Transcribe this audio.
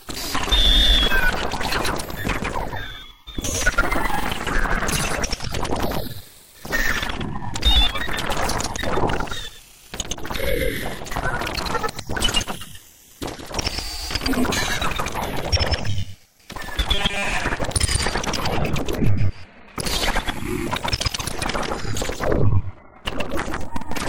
(no speech)